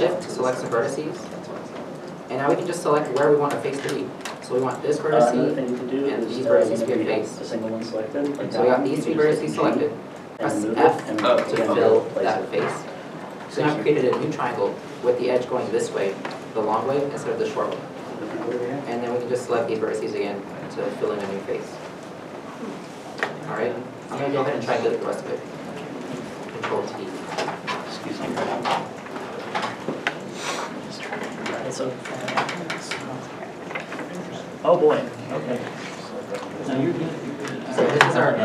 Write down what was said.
Shift to select some vertices. And now we can just select where we want our face to be. So we want this vertex and these vertices to be a face. So we got these 3 vertices selected. Press F to fill that face. So now I've created a new triangle with the edge going this way, the long way, instead of the short way. And then we can just select these vertices again to fill in a new face. Alright, I'm going to go ahead and triangulate the rest of it. Control T. Excuse me. Oh boy, okay. So this is our